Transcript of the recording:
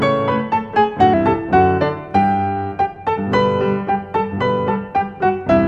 (no speech)